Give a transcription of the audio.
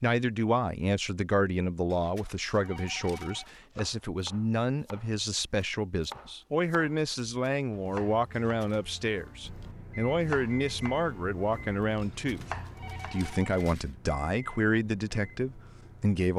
"Neither do I," answered the guardian of the law with a shrug of his shoulders, as if it was none of his especial business. "I heard Mrs. Langmore walking around upstairs, and I heard Miss Margaret walking around too." "Do you think I want to die?" queried the detective, and gave